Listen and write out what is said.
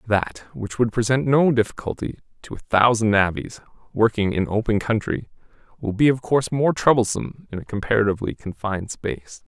that which would present no difficulty to 1,000 navvies working in open country will be of course more troublesome in a comparatively confined space.